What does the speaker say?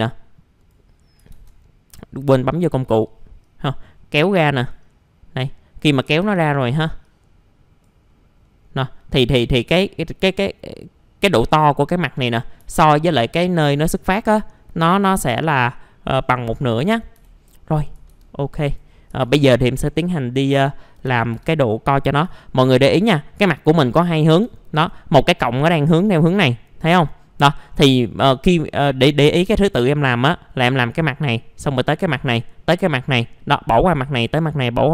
nè, quên bấm vô công cụ ha, kéo ra nè. Đây, khi mà kéo nó ra rồi ha, nè, thì cái độ to của cái mặt này nè so với lại cái nơi nó xuất phát á, nó sẽ là bằng 1/2 nhé. Rồi, ok. Bây giờ thì em sẽ tiến hành đi làm cái độ co cho nó. Mọi người để ý nha, cái mặt của mình có 2 hướng. Đó, một cái cọng nó đang hướng theo hướng này, thấy không? Đó, thì khi để ý cái thứ tự em làm á, là em làm cái mặt này, xong rồi tới cái mặt này, tới cái mặt này, đó, bỏ qua mặt này tới mặt này, bỏ